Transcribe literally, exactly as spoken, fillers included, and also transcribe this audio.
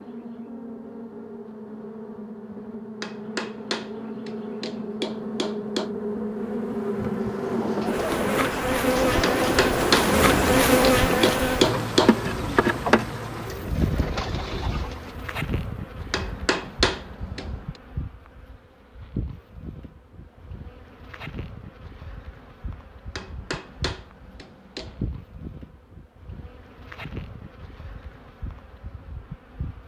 (no speech)